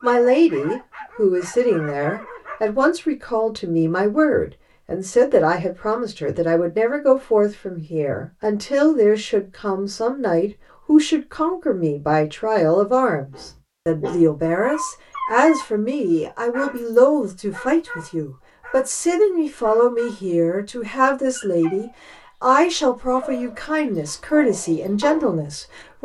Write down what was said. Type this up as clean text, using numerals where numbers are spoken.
My lady, who was sitting there, at once recalled to me my word, and said that I had promised her that I would never go forth from here until there should come some knight who should conquer me by trial of arms. Said Bleoberis, "As for me, I will be loath to fight with you, but sithen ye follow me here to have this lady, I shall proffer you kindness, courtesy, and gentleness,